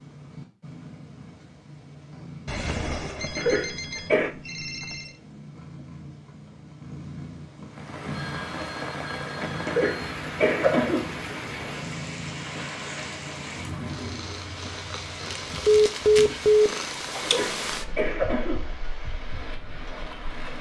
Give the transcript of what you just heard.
(no speech)